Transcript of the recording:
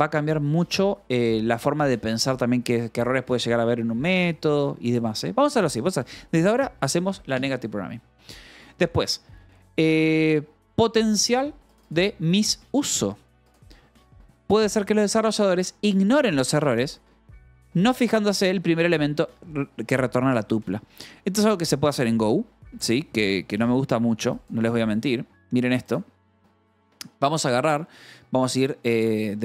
va a cambiar mucho la forma de pensar también qué errores puede llegar a haber en un método y demás. Vamos a hacerlo así. Desde ahora hacemos la negative programming. Después, potencial de misuso. Puede ser que los desarrolladores ignoren los errores, no fijándose el primer elemento que retorna la tupla. Esto es algo que se puede hacer en Go, ¿sí? Que no me gusta mucho, no les voy a mentir. Miren esto. Vamos a agarrar, vamos a ir